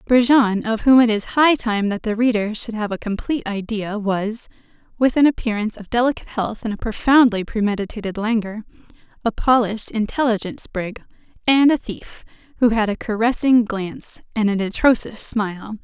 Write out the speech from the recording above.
Berjean, of whom it is high time that the reader should have a complete idea, was, with an appearance of delicate health and a profoundly premeditated languor, a polished, intelligent sprig, and a thief, who had a caressing glance and an atrocious smile,